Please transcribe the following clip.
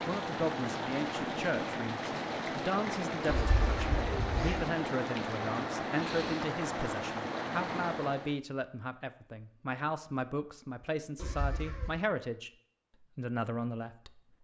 One of the dogmas of the ancient church reads, "The dance is the devil's possession. He that entereth into a dance, entereth into his possession. How glad will I be to let them have everything, my house, my books, my place in society, my heritage!" And another on the left,